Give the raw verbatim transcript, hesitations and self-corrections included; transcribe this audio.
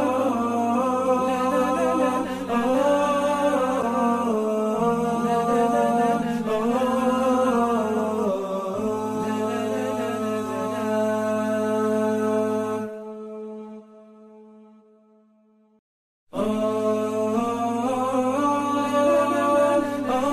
(no speech)